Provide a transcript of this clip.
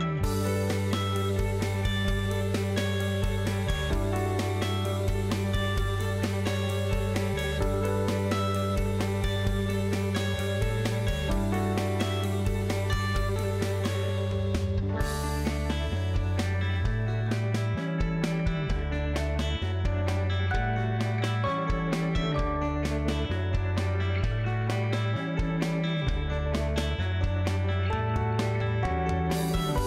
(no speech)